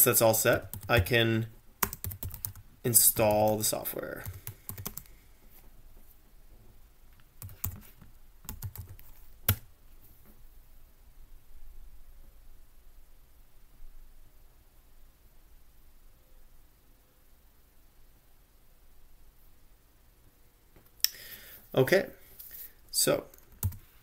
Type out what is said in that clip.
that's all set, I can install the software. Okay, so